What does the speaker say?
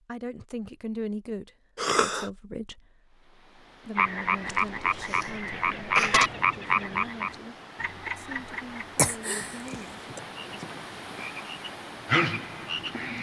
I don't think it can do any good, said Silverbridge. The man had not turned to shake hands with him, it seemed to be very familiar.